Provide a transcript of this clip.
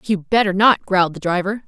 "You better not," growled the driver.